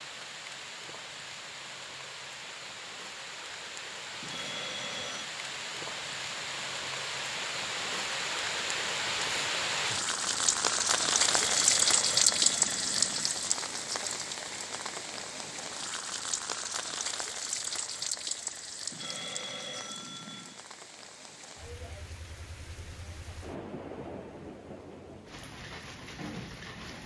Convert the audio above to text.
(no speech)